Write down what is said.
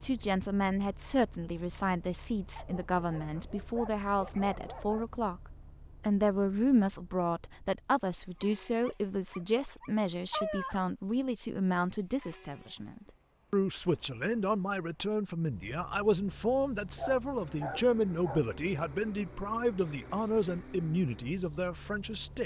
2 gentlemen had certainly resigned their seats in the government before the House met at 4 o'clock, and there were rumors abroad that others would do so if the suggested measures should be found really to amount to disestablishment. Through Switzerland, on my return from India, I was informed that several of the German nobility had been deprived of the honors and immunities of their French estate.